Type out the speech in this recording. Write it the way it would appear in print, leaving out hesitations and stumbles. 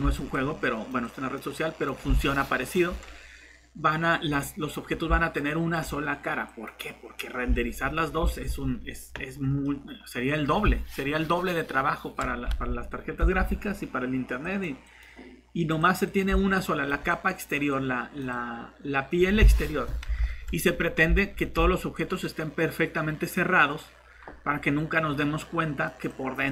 no es un juego, pero bueno, es una red social, pero funciona parecido. Los objetos van a tener una sola cara. ¿Por qué? Porque renderizar las dos sería el doble de trabajo para las tarjetas gráficas y para el internet, y nomás se tiene una sola, la capa exterior, la piel exterior, y se pretende que todos los objetos estén perfectamente cerrados para que nunca nos demos cuenta que por dentro